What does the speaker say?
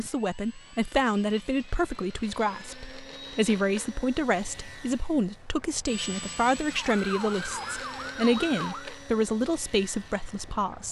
the weapon and found that it fitted perfectly to his grasp. As he raised the point to rest, his opponent took his station at the farther extremity of the lists, and again there was a little space of breathless pause.